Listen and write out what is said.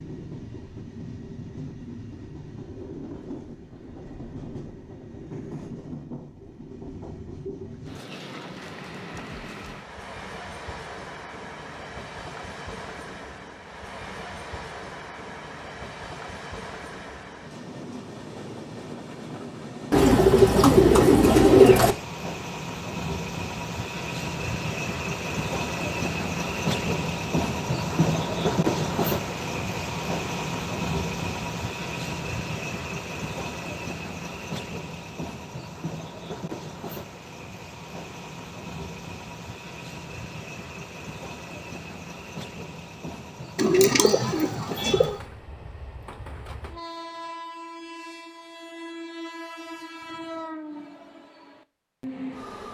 (no speech)